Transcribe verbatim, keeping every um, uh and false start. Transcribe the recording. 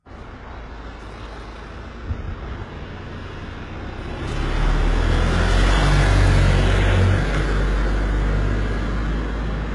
(no speech)